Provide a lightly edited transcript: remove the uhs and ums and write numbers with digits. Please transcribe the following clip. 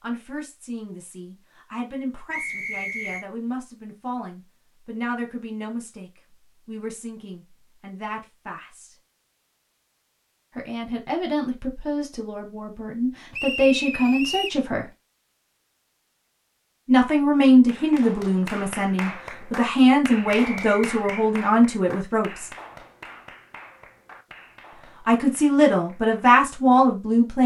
On first seeing the sea, I had been impressed with the idea that we must have been falling, but now there could be no mistake. We were sinking, and that fast. Her aunt had evidently proposed to Lord Warburton that they should come in search of her. Nothing remained to hinder the balloon from ascending, with the hands and weight of those who were holding on to it with ropes. I could see little but a vast wall of blue plain